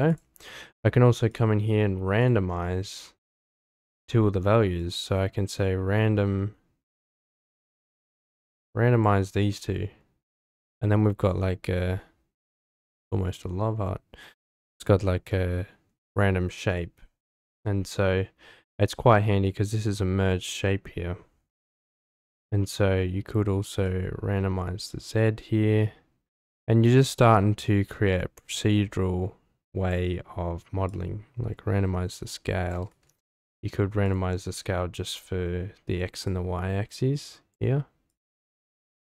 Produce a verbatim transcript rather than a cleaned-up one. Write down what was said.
Okay. I can also come in here and randomize two of the values. So I can say random, randomize these two. And then we've got like a, almost a love heart. It's got like a random shape. And so it's quite handy because this is a merged shape here. And so you could also randomize the Z here. And you're just starting to create a procedural way of modeling, like randomize the scale. You could randomize the scale just for the X and the Y axes here.